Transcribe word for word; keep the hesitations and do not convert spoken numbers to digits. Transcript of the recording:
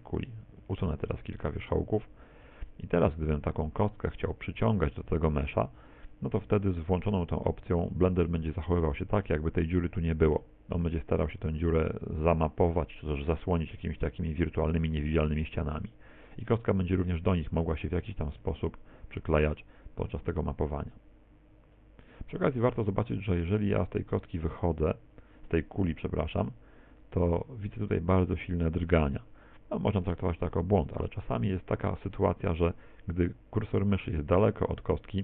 kuli. Usunę teraz kilka wierzchołków i teraz, gdybym taką kostkę chciał przyciągać do tego mesza, no to wtedy z włączoną tą opcją Blender będzie zachowywał się tak, jakby tej dziury tu nie było. On będzie starał się tę dziurę zamapować, czy też zasłonić jakimiś takimi wirtualnymi, niewidzialnymi ścianami. I kostka będzie również do nich mogła się w jakiś tam sposób przyklejać podczas tego mapowania. Przy okazji warto zobaczyć, że jeżeli ja z tej kostki wychodzę, z tej kuli, przepraszam, to widzę tutaj bardzo silne drgania. No, można traktować to jako błąd, ale czasami jest taka sytuacja, że gdy kursor myszy jest daleko od kostki,